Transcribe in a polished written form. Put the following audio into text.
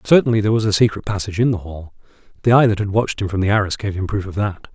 Certainly there was a secret passage in the hall. The eye that had watched him from the arras gave him proof of that.